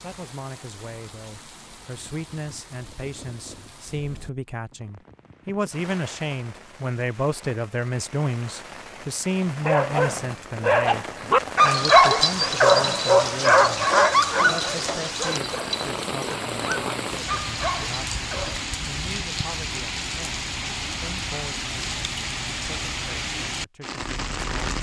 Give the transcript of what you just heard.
That was Monica's way, though. Her sweetness and patience seemed to be catching. He was even ashamed, when they boasted of their misdoings, to seem more innocent than they, and would pretend to be worse than he really was. But his prestige would suffer from the and knew the poverty of his home, then forced him to take his place in Patricia's